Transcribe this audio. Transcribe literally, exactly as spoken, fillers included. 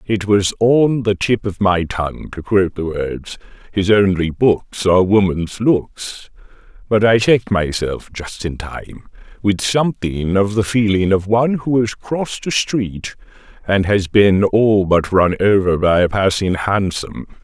It was on the tip of my tongue to quote the words, "His only books are woman's looks," but I checked myself just in time, with something of the feeling of one who has crossed a street and has been all but run over by a passing hansom.